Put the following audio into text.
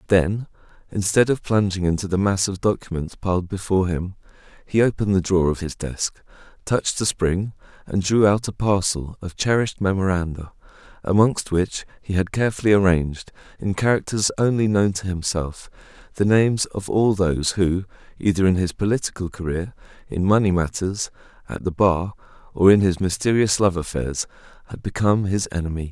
Then, instead of plunging into the mass of documents piled before him, he opened the drawer of his desk, touched a spring, and drew out a parcel of cherished memoranda, amongst which he had carefully arranged, in characters only known to himself, the names of all those who, either in his political career, in money matters, at the bar, or in his mysterious love affairs, had become his enemy.